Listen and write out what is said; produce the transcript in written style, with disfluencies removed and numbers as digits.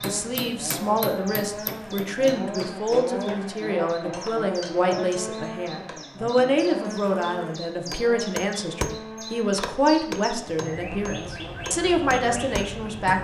The sleeves, small at the wrist, were trimmed with folds of the material and a quilling of white lace at the hand. Though a native of Rhode Island and of Puritan ancestry, he was quite Western in appearance. The city of my destination was back